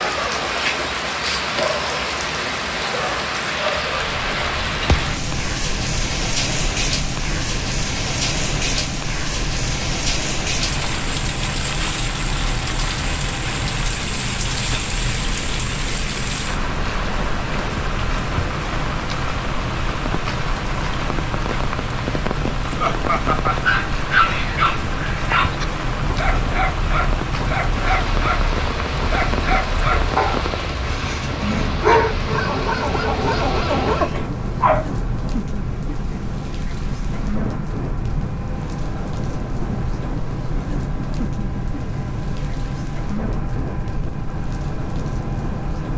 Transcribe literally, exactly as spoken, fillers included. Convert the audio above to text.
(no speech)